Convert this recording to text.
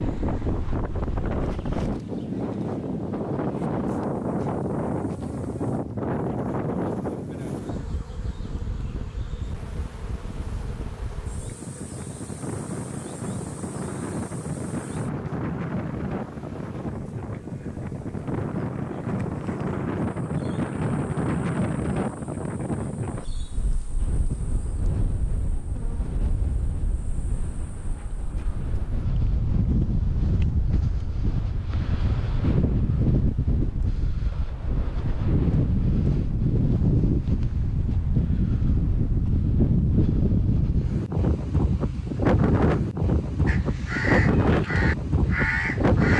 (no speech)